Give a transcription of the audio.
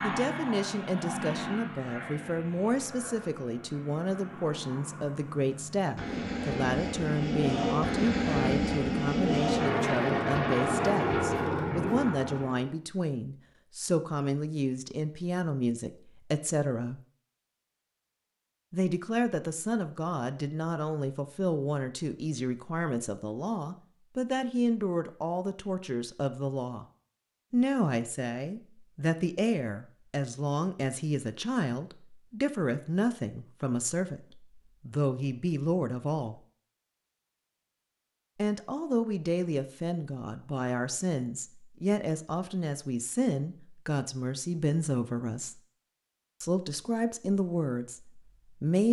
The definition and discussion above refer more specifically to one of the portions of the great staff, the latter term being often applied to the combination of treble and bass staffs, with one ledger line between, so commonly used in piano music, etc. They declare that the Son of God did not only fulfill one or two easy requirements of the law, but that he endured all the tortures of the law. Now I say that the heir, as long as he is a child, differeth nothing from a servant, though he be Lord of all. And although we daily offend God by our sins, yet as often as we sin, God's mercy bends over us. Sloat describes in the words, "Made